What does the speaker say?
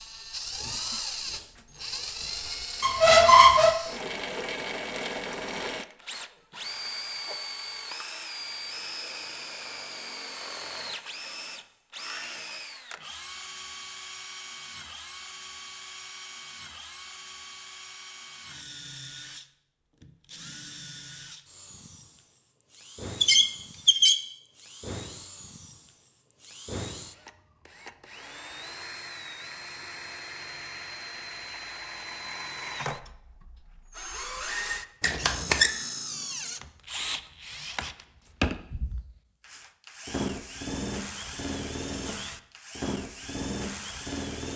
(no speech)